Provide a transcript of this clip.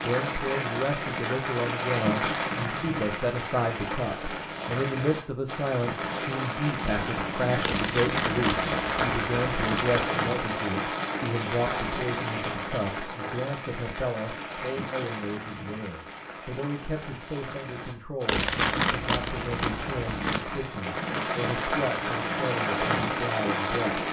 Then George rested the liquor on the ground, and Phoebe set aside the cup. And in the midst of a silence that seemed deep after the crash of the great salute, he began to address the multitude, who had dropped the poison into the cup, and glanced at her fellow, old Owen raised his veil. For though he kept his face under control, he could not prevent his hands from twitching, or his sweat from flowing upon his brow and breast.